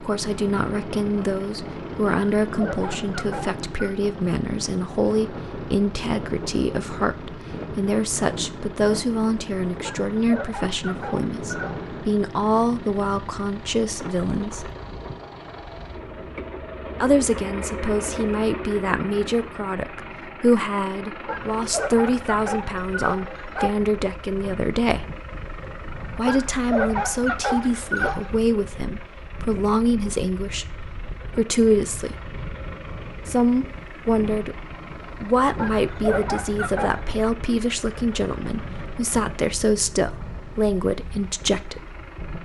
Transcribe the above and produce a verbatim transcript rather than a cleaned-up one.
Of course, I do not reckon those who are under a compulsion to affect purity of manners and holy integrity of heart, and they are such, but those who volunteer an extraordinary profession of holiness, being all the while conscious villains. Others again suppose he might be that Major Craddock who had lost thirty thousand pounds on Vanderdecken the other day. Why did time limp so tediously away with him, prolonging his anguish gratuitously? Some wondered what might be the disease of that pale, peevish-looking gentleman who sat there so still, languid, and dejected.